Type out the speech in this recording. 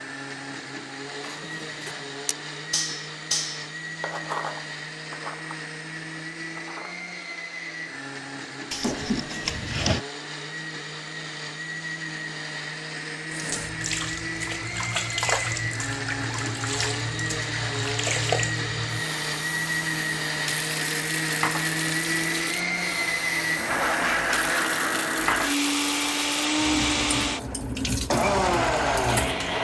(no speech)